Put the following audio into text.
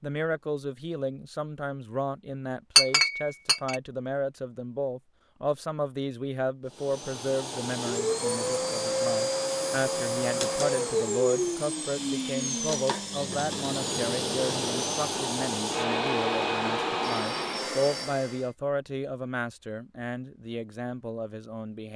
The miracles of healing sometimes wrought in that place testify to the merits of them both. Of some of these we have before preserved the memory in the book of his life. After he had departed to the Lord, Cuthbert became provost of that monastery where he instructed many in the rule of monastic life, both by the authority of a master and the example of his own behavior.